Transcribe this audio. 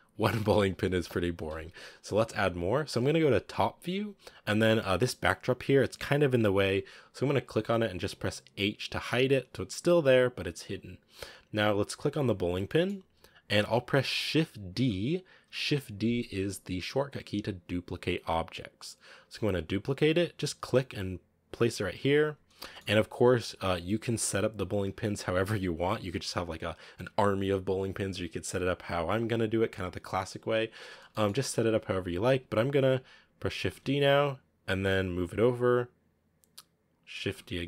One bowling pin is pretty boring. So let's add more. So I'm going to go to top view, and then this backdrop here, it's kind of in the way. So I'm going to click on it and just press H to hide it. So it's still there, but it's hidden. Now let's click on the bowling pin, and I'll press Shift D. Shift D is the shortcut key to duplicate objects. So I'm going to duplicate it, just click and place it right here. And of course, you can set up the bowling pins however you want. You could just have like an army of bowling pins, or you could set it up how I'm going to do it, kind of the classic way. Just set it up however you like, but I'm going to press Shift D now and then move it over. Shift D